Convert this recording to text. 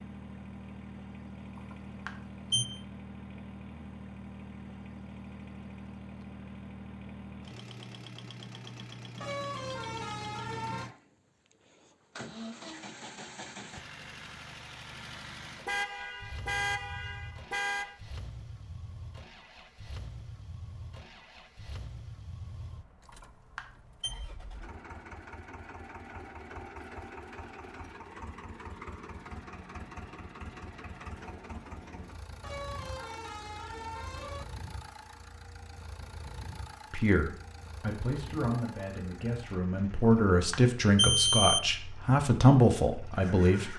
Here, I placed her on the bed in the guest room and poured her a stiff drink of scotch, half a tumbleful, I believe.